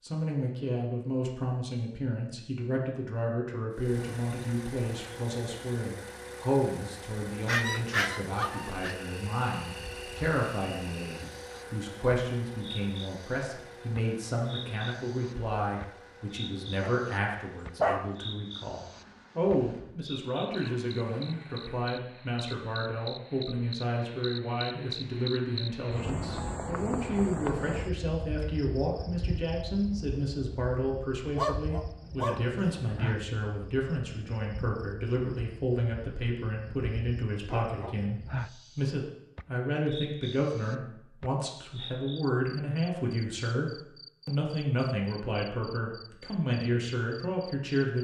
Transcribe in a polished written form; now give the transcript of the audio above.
Summoning the cab of most promising appearance, he directed the driver to repair to Montague Place, Russell Square. Holmes toward the only interest that occupied his mind, terrified the lady, whose questions became more pressing. He made some mechanical reply, which he was never afterwards able to recall. "Oh, Mrs. Rogers is a-going," replied Master Bardell, opening his eyes very wide as he delivered the intelligence. "Won't you refresh yourself after your walk, Mr. Jackson?" said Mrs. Bardell persuasively. "With a difference, my dear sir, with a difference," rejoined Perker, deliberately folding up the paper and putting it into his pocket again. "I rather think the governor wants to have a word and a half with you, sir." "Nothing," replied Perker. "Come, my dear sir, draw up your chair to the